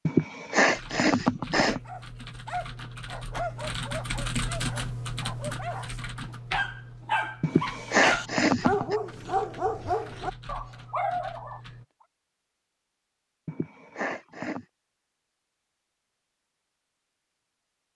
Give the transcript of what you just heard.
(no speech)